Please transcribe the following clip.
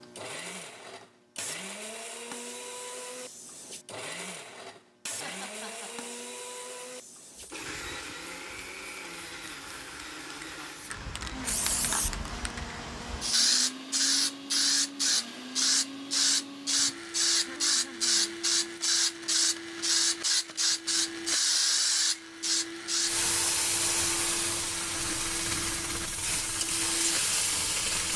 (no speech)